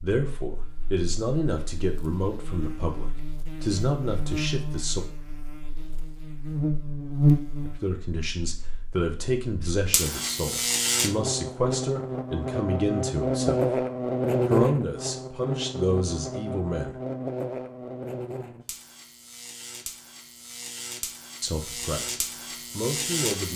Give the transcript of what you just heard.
Therefore, it is not enough to get remote from the public. 'Tis not enough to shift the soul. Particular conditions that have taken possession of the soul, he must sequester and come again to himself. Herodotus punished those as evil men, self-oppressed. Motion over the